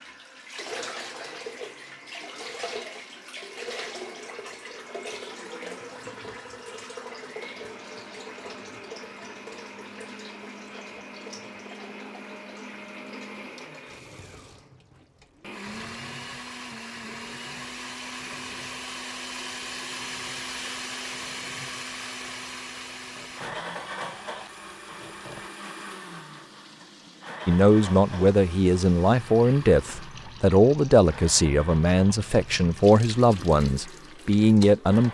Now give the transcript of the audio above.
He knows not whether he is in life or in death, that all the delicacy of a man's affection for his loved ones, being yet unimpaired,